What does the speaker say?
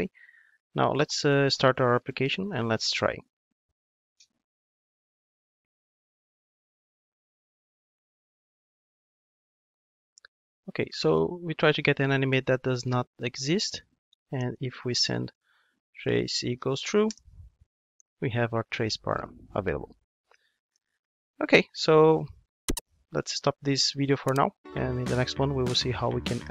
Now let's start our application and let's try. Okay, so we try to get an animate that does not exist, and if we send trace equals true, we have our trace param available. Okay, so let's stop this video for now, and in the next one we will see how we can